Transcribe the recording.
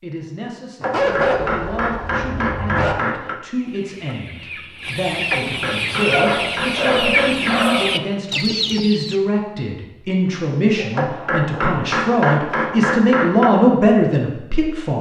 It is necessary that the law should be acted to its end, that it shall be against which it is directed. Intromission, and to punish fraud, is to make law no better than a pitfall.